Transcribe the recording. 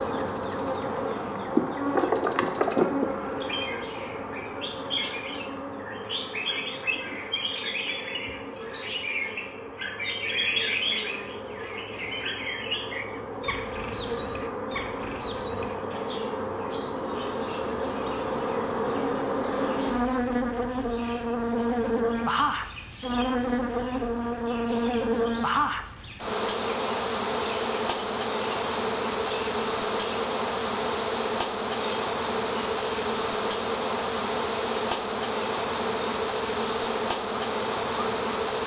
(no speech)